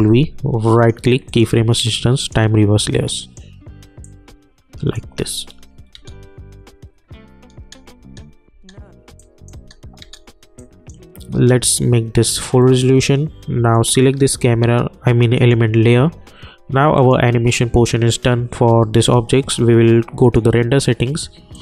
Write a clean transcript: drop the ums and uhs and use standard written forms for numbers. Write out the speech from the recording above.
we right click keyframe assistance time reverse layers like this. Let's make this full resolution. Now select this element layer. Now our animation portion is done for these objects. We will go to the render settings.